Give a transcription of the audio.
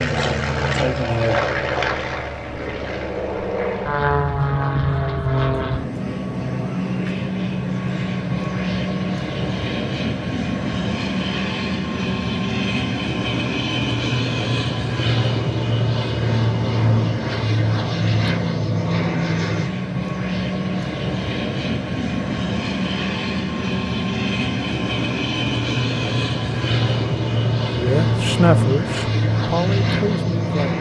Taking here. Snuffers. Polly, please move that.